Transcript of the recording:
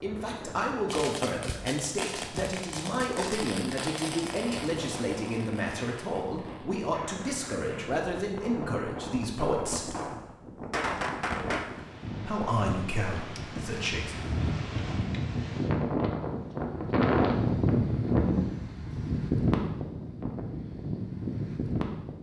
In fact, I will go further and state that it is my opinion that if we do any legislating in the matter at all, we ought to discourage rather than encourage these poets. How are you, Cal? Said Shakespeare.